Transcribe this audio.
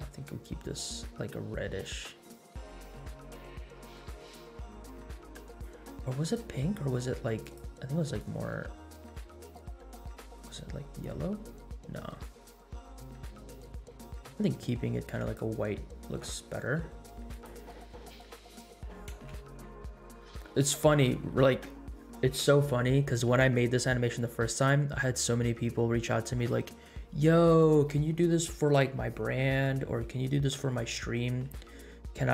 I think we'll keep this like a reddish. Or was it pink, or was it like, I think it was like more, was it like yellow? No. I think keeping it kind of like a white looks better. It's funny, like, it's so funny because when I made this animation the first time, I had so many people reach out to me like, yo, can you do this for like my brand, or can you do this for my stream?